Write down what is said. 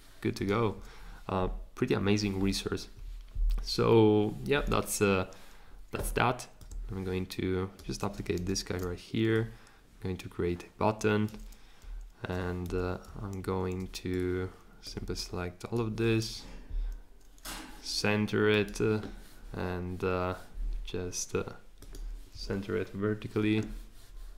good to go. Pretty amazing resource. So yeah, that's that. I'm going to just applicate this guy right here. I'm going to create a button, and I'm going to simply select all of this, center it, and just center it vertically.